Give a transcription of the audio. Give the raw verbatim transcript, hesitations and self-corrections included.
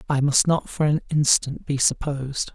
I must not for an instant be supposed